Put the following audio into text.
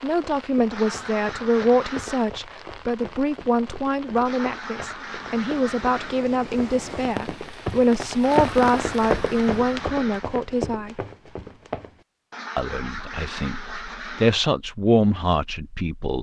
No document was there to reward his search, but the brief one twined round the necklace, and he was about giving up in despair, when a small brass slide in one corner caught his eye. "Ireland, I think. They're such warm-hearted people.